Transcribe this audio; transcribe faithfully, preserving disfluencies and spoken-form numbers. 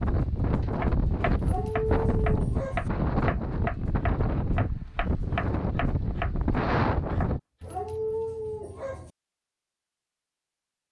(no speech)